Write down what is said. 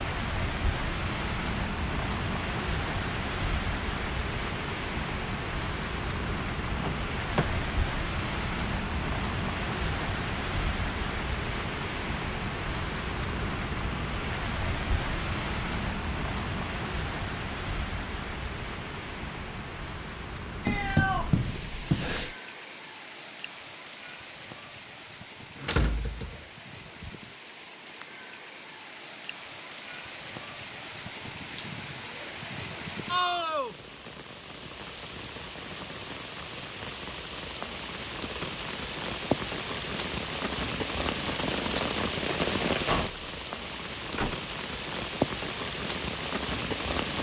(no speech)